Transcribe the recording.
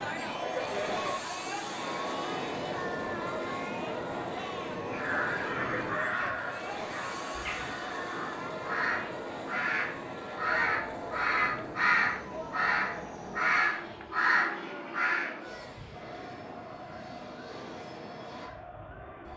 (no speech)